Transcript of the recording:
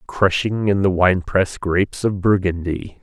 crushing in the winepress grapes of Burgundy.